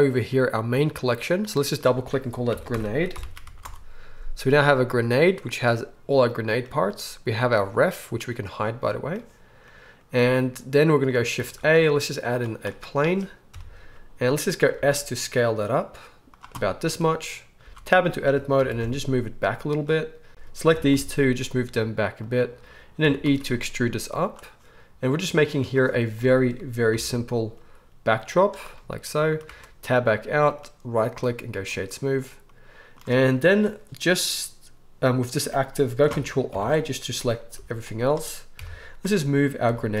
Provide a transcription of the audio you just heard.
over here, our main collection. So let's just double click and call that grenade. So we now have a grenade, which has all our grenade parts. We have our ref, which we can hide, by the way. And then we're gonna go Shift A. Let's just add in a plane. And let's just go S to scale that up about this much. Tab into edit mode and then just move it back a little bit. Select these two, just move them back a bit. And then E to extrude this up. And we're just making here a very, very simple backdrop, like so. Tab back out, right click and go Shade Smooth. And then just with this active, go Control I just to select everything else. Let's just move our grenade